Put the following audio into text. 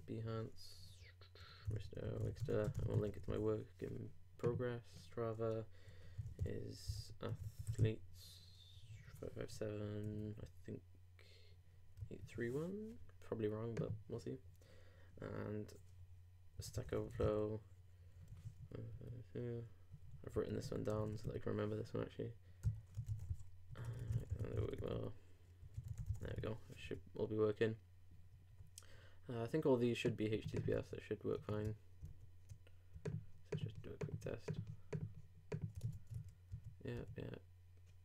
Behance, Mr. Wixter. I will link it to my work in progress. Strava is athletes 557, I think 831, probably wrong, but we'll see. And Stack Overflow, I've written this one down so that I can remember this one actually. There we go. It should all be working. I think all these should be HTTPS, that should work fine. So just do a quick test. Yeah.